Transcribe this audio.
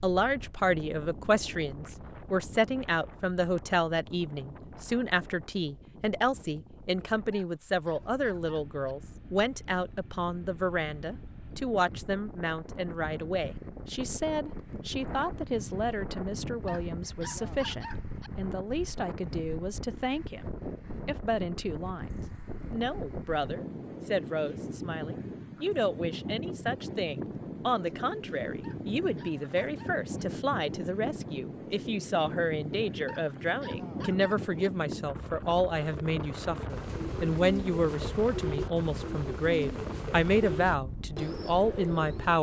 A large party of equestrians were setting out from the hotel that evening, soon after tea, and Elsie, in company with several other little girls, went out upon the veranda to watch them mount and ride away. She said she thought that his letter to Mr. Williams was sufficient, and the least I could do was to thank him, if but in 2 lines. "No, brother," said Rose, smiling, "you don't wish any such thing. On the contrary, you would be the very first to fly to the rescue if you saw her in danger of drowning." "I can never forgive myself for all I have made you suffer, and when you were restored to me almost from the grave, I made a vow to do all in my power